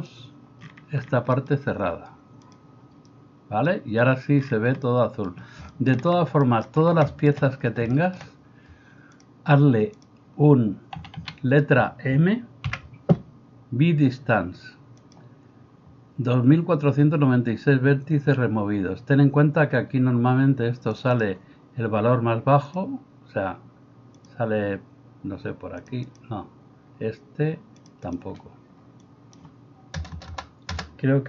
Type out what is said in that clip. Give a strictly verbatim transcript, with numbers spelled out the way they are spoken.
esta parte cerrada, ¿vale? Y ahora sí se ve todo azul. De todas formas, todas las piezas que tengas, hazle un letra M, B distance, dos mil cuatrocientos noventa y seis vértices removidos. Ten en cuenta que aquí normalmente esto sale el valor más bajo, o sea, sale, no sé, por aquí, no, este tampoco. Creo que